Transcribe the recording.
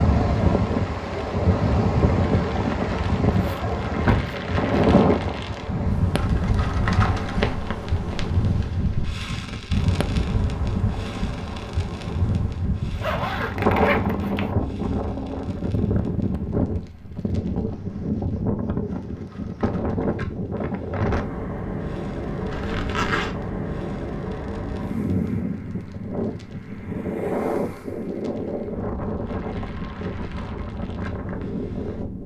(no speech)